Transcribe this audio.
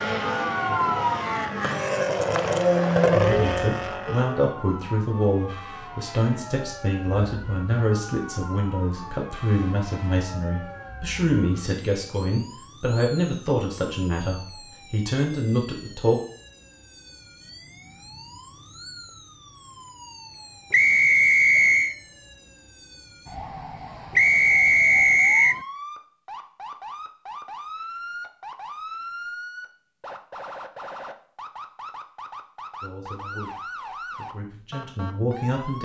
The boat wound upward through the wall, the stone steps being lighted by narrow slits of windows cut through the massive masonry. "Beshrew me," said Gascoyne, "but I have never thought of such a matter." He turned and looked at the tall... walls of wood, a group of gentlemen walking up and